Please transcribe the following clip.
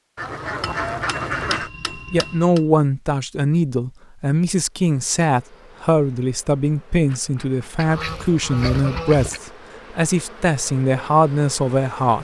Yet no one touched a needle, and Mrs. King sat, hurriedly stubbing pins into the fat cushion on her breast, as if testing the hardness of her heart.